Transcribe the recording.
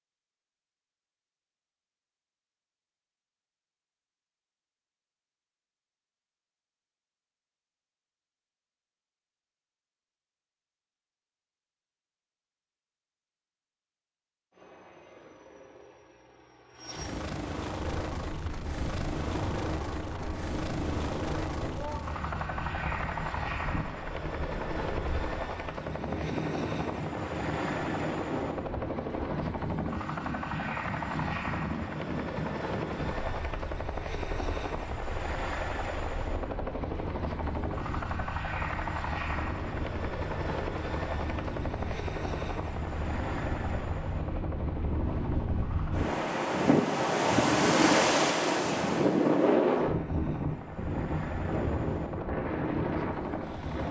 (no speech)